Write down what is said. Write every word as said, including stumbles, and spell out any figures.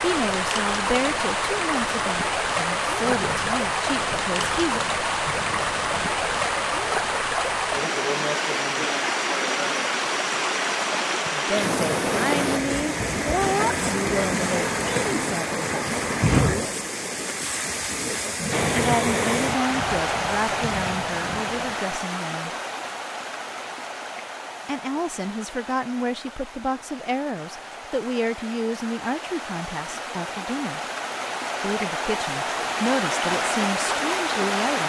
He never saw the bear till two months ago, and he sold it to me cheap because he's a... Ben said kind to me, or else he willing to make any sacrifice for yours. She had an eighty-pound quilt wrapped around her over the dressing gown. And Allison has forgotten where she put the box of arrows that we are to use in the archery contest after dinner. Through to the kitchen, noticed that it seemed strangely light